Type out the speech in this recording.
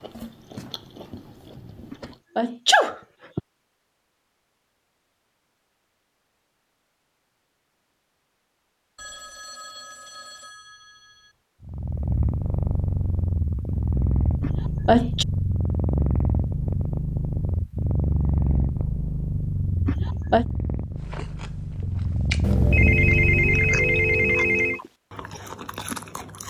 Achoo! Achoo!